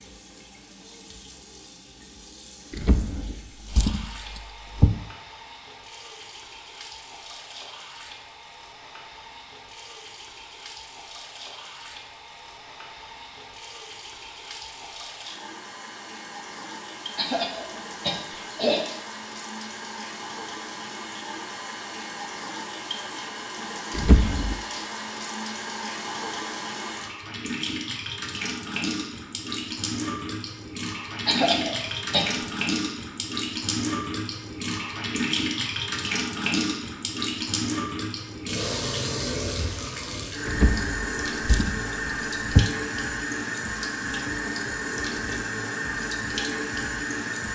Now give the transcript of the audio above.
(no speech)